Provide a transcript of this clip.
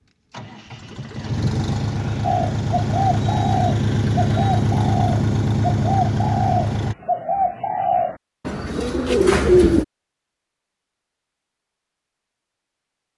(no speech)